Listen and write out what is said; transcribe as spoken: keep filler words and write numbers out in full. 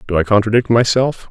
Do I contradict myself?